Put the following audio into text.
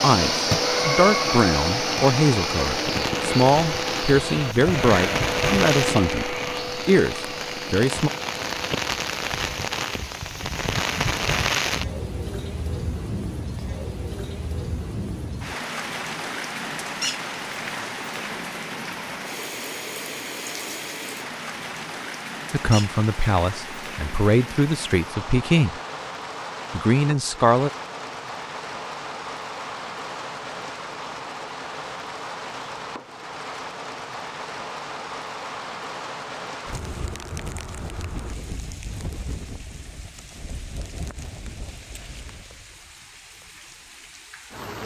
Eyes, dark brown or hazel color, small, piercing, very bright, and rather sunken. Ears, very small. To come from the palace and parade through the streets of Peking. Green and scarlet,